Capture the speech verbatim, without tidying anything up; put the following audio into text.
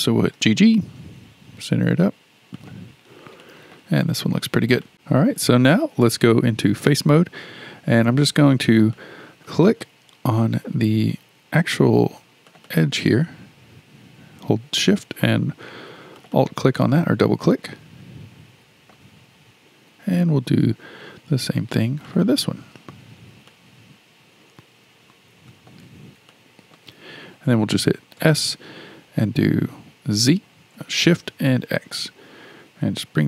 So we'll hit G G, center it up, and this one looks pretty good. All right, so now let's go into face mode, and I'm just going to click on the actual edge here, hold shift and alt click on that, or double click, and we'll do the same thing for this one. And then we'll just hit S and do Z, shift and X, and just bring